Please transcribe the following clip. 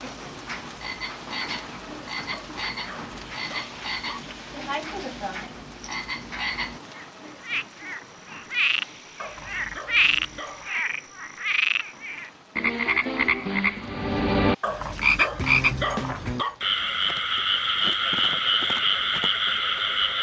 (no speech)